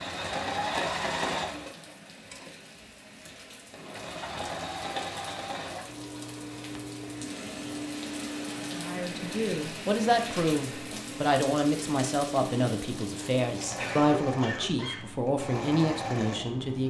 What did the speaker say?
What does that prove? But I don't want to mix myself up in other people's affairs. Arrival of my chief before offering any explanation to the